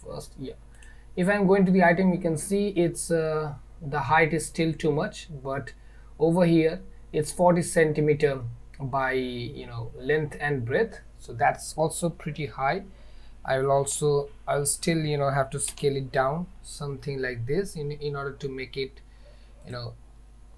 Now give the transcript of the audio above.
first. Yeah, if I'm going to the item, you can see it's the height is still too much, but over here it's 40 centimeter by length and breadth, so that's also pretty high. I'll still have to scale it down something like this in order to make it